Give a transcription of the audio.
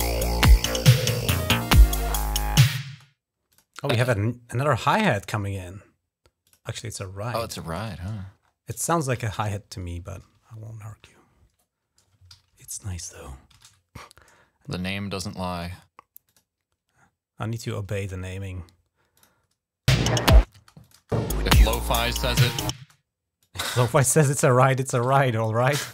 Oh, we have another hi-hat coming in. Actually, it's a ride. Oh, it's a ride, huh? It sounds like a hi-hat to me, but I won't argue. It's nice, though. The name doesn't lie. I need to obey the naming. If Lo-Fi says it. Lo-Fi says it's a ride, all right.